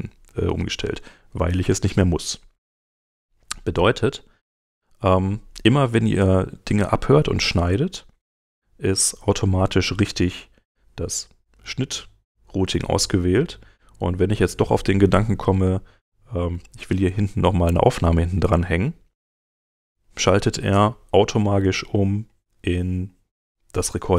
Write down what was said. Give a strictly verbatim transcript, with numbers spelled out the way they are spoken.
äh, umgestellt, weil ich es nicht mehr muss. Bedeutet, ähm, immer wenn ihr Dinge abhört und schneidet, ist automatisch richtig das Schnittrouting ausgewählt. Und wenn ich jetzt doch auf den Gedanken komme, ähm, ich will hier hinten nochmal eine Aufnahme hinten dran hängen, schaltet er automatisch um in das Recording